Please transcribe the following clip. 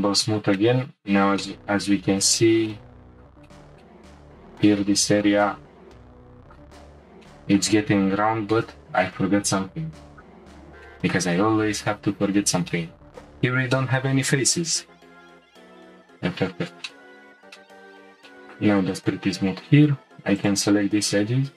smooth again. Now as we can see here, this area, it's getting round, but I forgot something, because I always have to forget something. Here we don't have any faces. Now that's pretty smooth here. I can select these edges